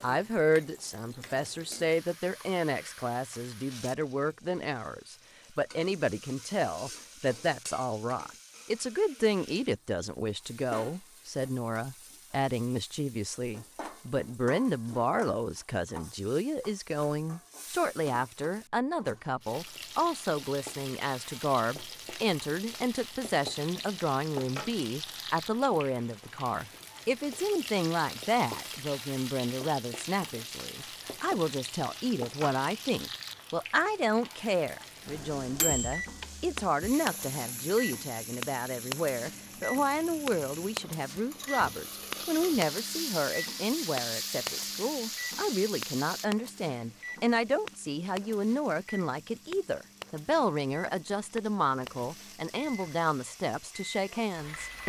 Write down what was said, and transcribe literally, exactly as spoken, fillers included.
I've heard that some professors say that their annex classes do better work than ours, but anybody can tell that that's all rot. It's a good thing Edith doesn't wish to go, said Nora, adding mischievously, but Brenda Barlow's cousin Julia is going. Shortly after, another couple, also glistening as to garb, entered and took possession of drawing room B at the lower end of the car. If it's anything like that, broke in Brenda rather snappishly, I will just tell Edith what I think. Well, I don't care, rejoined Brenda. It's hard enough to have Julia tagging about everywhere, but why in the world we should have Ruth Roberts when we never see her anywhere except at school? I really cannot understand, and I don't see how you and Nora can like it either. The bell ringer adjusted a monocle and ambled down the steps to shake hands.